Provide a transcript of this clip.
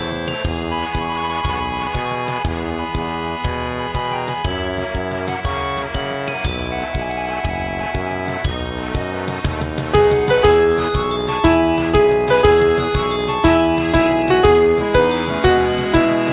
(no speech)